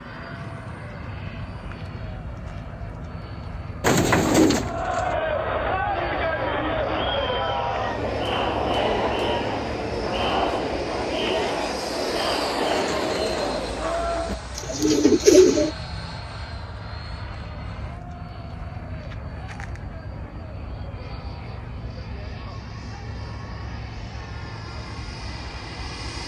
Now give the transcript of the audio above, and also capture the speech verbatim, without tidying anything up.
(no speech)